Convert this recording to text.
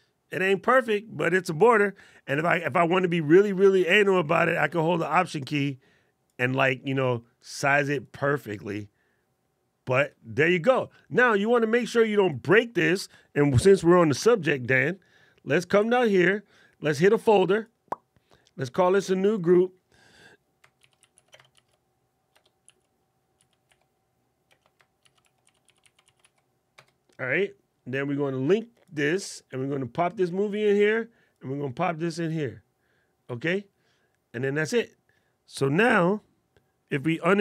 It ain't perfect, but it's a border. And if I want to be really, really anal about it, I can hold the Option key and, like, you know, size it perfectly. But there you go. Now, you want to make sure you don't break this. And since we're on the subject, Dan, let's come down here. Let's hit a folder. Let's call this a new group. All right. Then we're going to link this, and we're going to pop this movie in here, and we're going to pop this in here. Okay? And then that's it. So now, if we